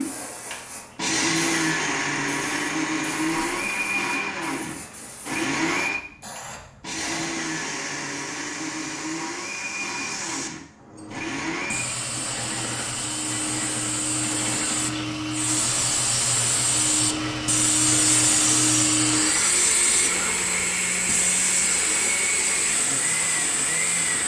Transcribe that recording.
(no speech)